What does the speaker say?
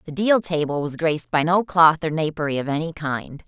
The deal table was graced by no cloth or napery of any kind.